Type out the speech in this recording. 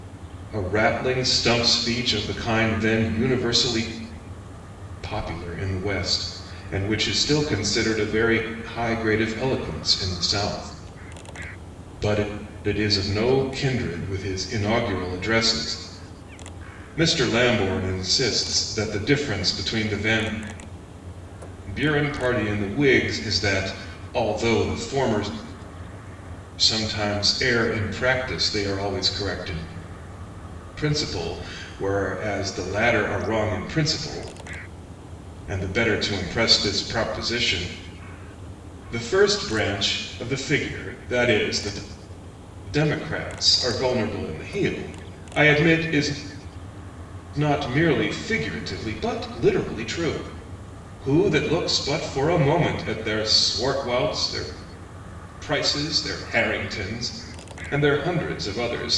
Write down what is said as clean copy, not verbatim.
A rattling stump speech of the kind then universally popular in the West, and which is still considered a very high grade of eloquence in the South. But it is of no kindred with his inaugural addresses. Mr. Lamborn insists that the difference between the Van Buren party and the Whigs is that, although the former sometimes err in practice, they are always correct in principle, whereas the latter are wrong in principle. And the better to impress this proposition, the first branch of the figure, that is, that the Democrats are vulnerable in the heel, I admit is not merely figuratively, but literally true. Who that looks but for a moment at their Swartwouts, their Prices, their Harringtons, and their hundreds of others